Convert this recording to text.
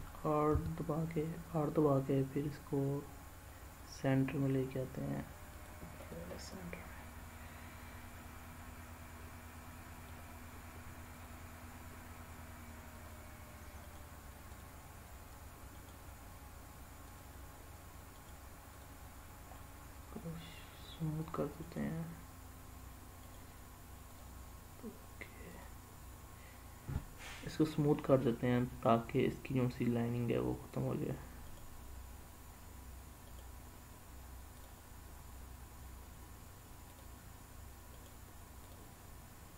R दबा के फिर इसको सेंटर में लेके आते हैं। सेंटर स्मूथ कर देते हैं। इसको स्मूथ कर देते हैं ताकि इसकी जो सी लाइनिंग है वो ख़त्म हो जाए।